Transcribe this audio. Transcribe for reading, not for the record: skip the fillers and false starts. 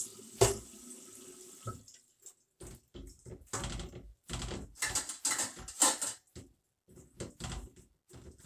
(no speech)